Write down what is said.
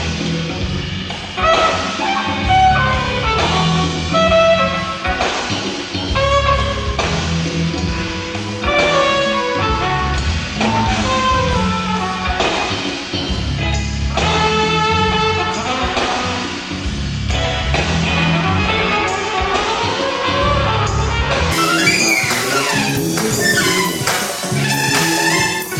(no speech)